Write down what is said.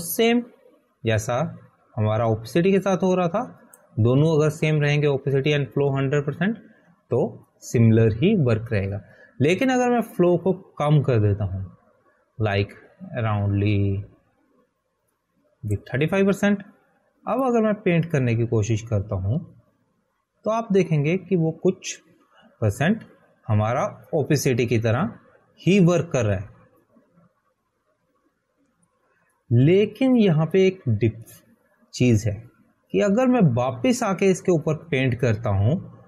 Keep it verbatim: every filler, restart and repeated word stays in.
Same जैसा हमारा opacity के साथ हो रहा था, दोनों अगर सेम रहेंगे opacity and flow hundred percent तो सिमिलर ही वर्क रहेगा। लेकिन अगर मैं फ्लो को कम कर देता हूँ like अराउंडली with thirty five percent, अब अगर मैं पेंट करने की कोशिश करता हूँ तो आप देखेंगे कि वो कुछ परसेंट हमारा ओपेसिटी की तरह ही वर्क कर रहा है। लेकिन यहाँ पे एक डिप चीज़ है कि अगर मैं वापस आके इसके ऊपर पेंट करता हूँ